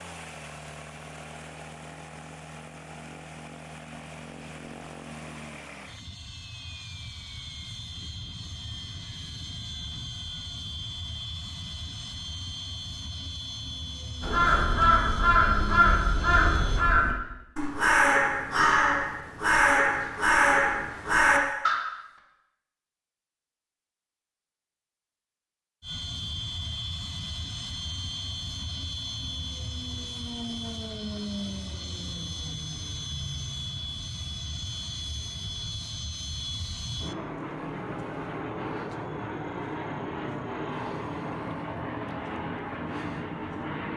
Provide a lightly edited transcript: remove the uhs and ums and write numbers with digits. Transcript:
(no speech)